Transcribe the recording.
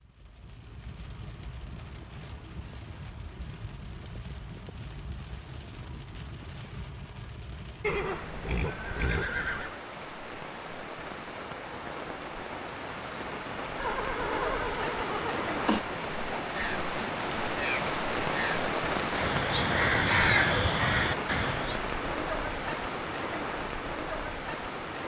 (no speech)